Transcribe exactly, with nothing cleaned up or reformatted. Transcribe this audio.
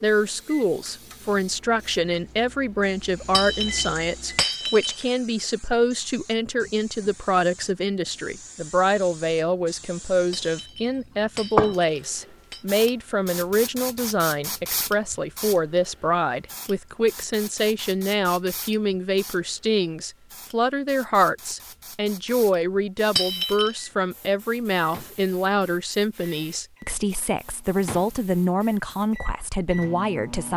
There are schools for instruction in every branch of art and science, which can be supposed to enter into the products of industry. The bridal veil was composed of ineffable lace, made from an original design expressly for this bride. With quick sensation now the fuming vapor stings, flutter their hearts, and joy redoubled bursts from every mouth in louder symphonies. sixty-six, the result of the Norman conquest had been wired to some